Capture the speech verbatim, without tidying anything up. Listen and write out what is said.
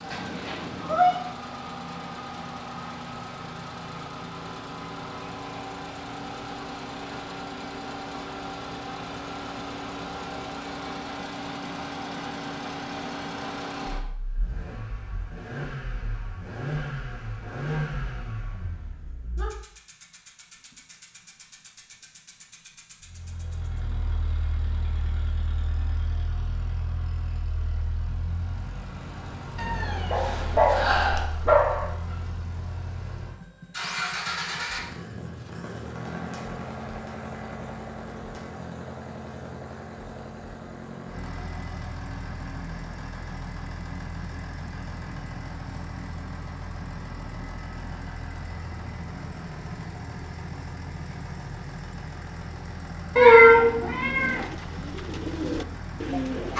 (no speech)